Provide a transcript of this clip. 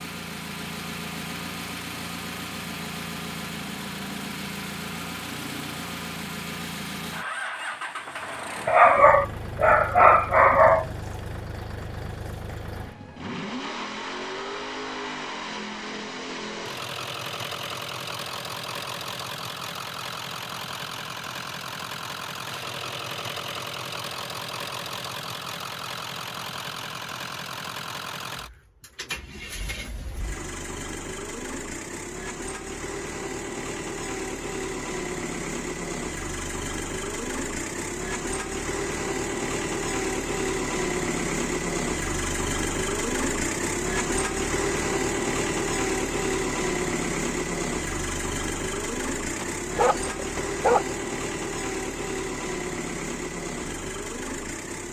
(no speech)